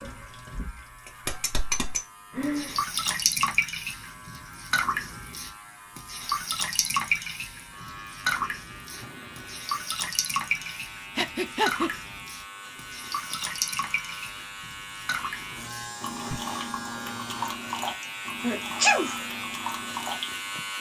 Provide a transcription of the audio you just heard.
(no speech)